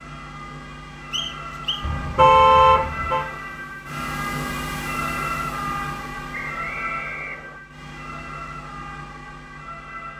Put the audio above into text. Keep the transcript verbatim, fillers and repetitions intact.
(no speech)